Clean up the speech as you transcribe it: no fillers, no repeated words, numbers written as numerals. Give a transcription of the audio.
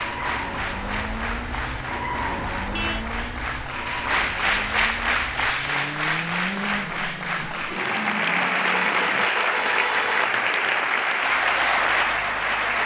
(no speech)